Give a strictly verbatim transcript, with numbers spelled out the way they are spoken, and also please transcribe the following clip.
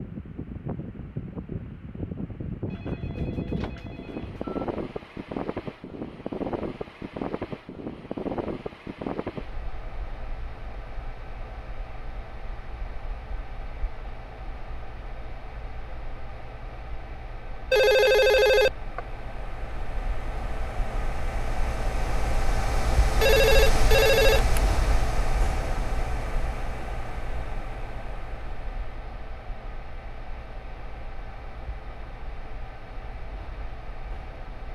(no speech)